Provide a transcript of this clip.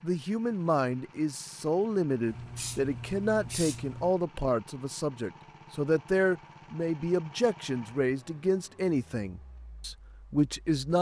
The human mind is so limited that it cannot take in all the parts of a subject, so that there may be objections raised against anything which is not